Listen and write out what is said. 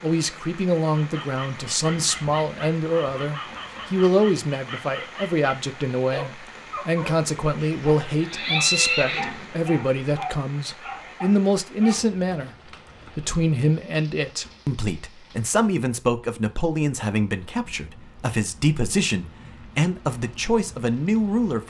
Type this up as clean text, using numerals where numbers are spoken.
always creeping along the ground to some small end or other, he will always magnify every object in the way, and consequently will hate and suspect everybody that comes, in the most innocent manner, between him and it. Complete, and some even spoke of Napoleon's having been captured, of his deposition, and of the choice of a new ruler for